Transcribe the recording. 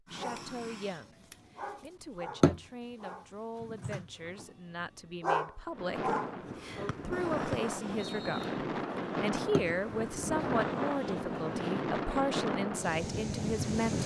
Chateau Young, into which a train of droll adventures, not to be made public, threw a place in his regard, and here, with somewhat more difficulty, a partial insight into his mental